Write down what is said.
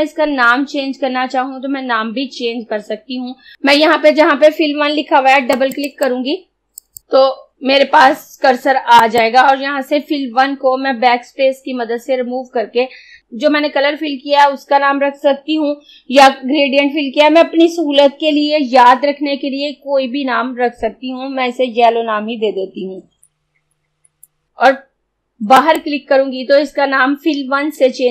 इसका नाम चेंज करना चाहूँ तो मैं नाम भी चेंज कर सकती हूँ। मैं यहाँ पे जहाँ पे fill 1 लिखा हुआ है डबल क्लिक करूंगी तो मेरे पास कर्सर आ जाएगा और यहाँ से fill 1 को मैं बैक स्पेस की मदद से रिमूव करके जो मैंने कलर फिल किया है उसका नाम रख सकती हूँ या ग्रेडियंट फिल किया है, मैं अपनी सहूलत के लिए याद रखने के लिए कोई भी नाम रख सकती हूँ। मैं इसे येलो नाम ही दे देती हूँ और बाहर क्लिक करूंगी तो इसका नाम fill 1 से चेंज